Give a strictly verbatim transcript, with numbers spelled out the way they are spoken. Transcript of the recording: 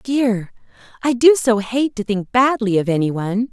gear. I do so hate to think badly of anyone.